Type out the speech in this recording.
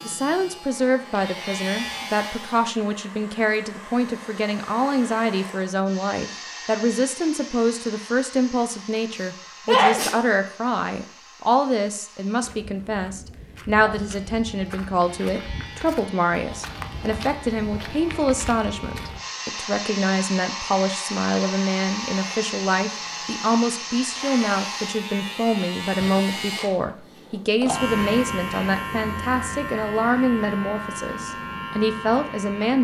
The silence preserved by the prisoner, that precaution which had been carried to the point of forgetting all anxiety for his own life, that resistance opposed to the first impulse of nature, which was to utter a cry, all this, it must be confessed, now that his attention had been called to it, troubled Marius, and affected him with painful astonishment. But to recognize in that polished smile of a man in official life the almost bestial mouth which had been foaming but a moment before, he gazed with amazement on that fantastic and alarming metamorphosis, and he felt as a man